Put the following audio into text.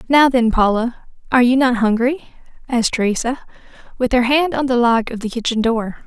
"Now then, Paula, are you not hungry?" asked Teresa, with her hand on the lock of the kitchen door.